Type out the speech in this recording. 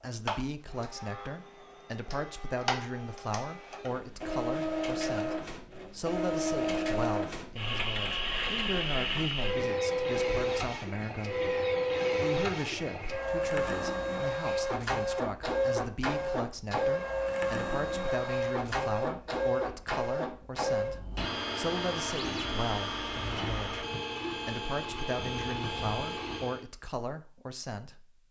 As the bee collects nectar, and departs without injuring the flower, or its color or scent, so let a sage dwell in his village. Even during our occasional visits to this part of South America, we heard of a ship, 2 churches, and a house having been struck. As the bee collects nectar, and departs without injuring the flower, or its color or scent, so let a sage dwell in his village, and departs without injuring the flower, or its color or scent,